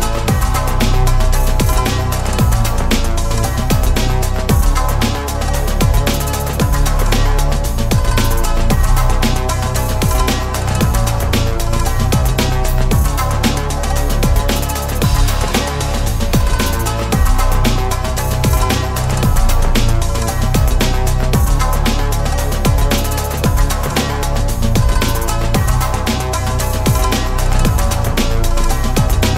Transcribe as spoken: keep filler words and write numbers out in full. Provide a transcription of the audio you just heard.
(no speech)